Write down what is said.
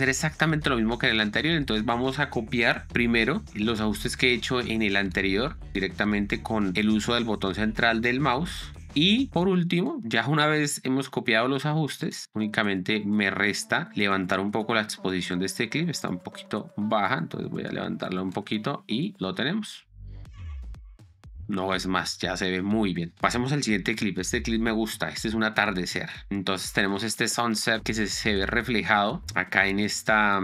exactamente lo mismo que en el anterior. Entonces vamos a copiar primero los ajustes que he hecho en el anterior directamente con el uso del botón central del mouse. Y por último, ya una vez hemos copiado los ajustes, únicamente me resta levantar un poco la exposición de este clip. Está un poquito baja, entonces voy a levantarla un poquito y lo tenemos. No es más, ya se ve muy bien. Pasemos al siguiente clip. Este clip me gusta. Este es un atardecer. Entonces tenemos este sunset que se ve reflejado acá en esta